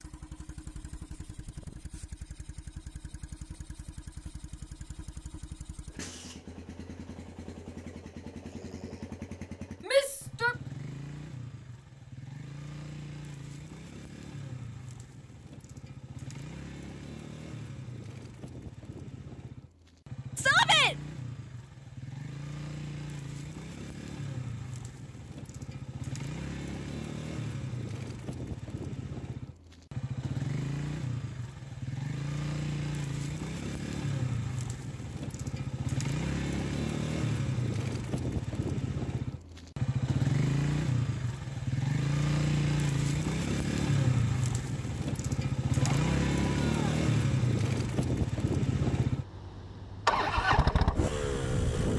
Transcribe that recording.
(no speech)